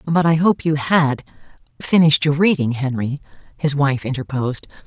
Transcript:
"But I hope you had finished your reading, Henry," his wife interposed.